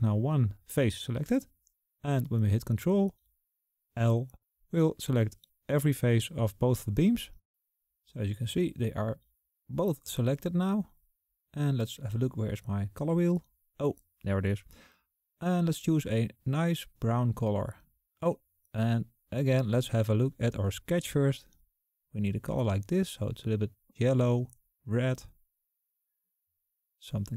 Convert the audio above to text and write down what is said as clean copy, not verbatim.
now one face selected. And when we hit Ctrl L, we'll select every face of both the beams. So as you can see, they are both selected now. And let's have a look, where's my color wheel? Oh, there it is. And let's choose a nice brown color. Oh, and again, let's have a look at our sketch first. We need a color like this, so it's a little bit yellow, red, something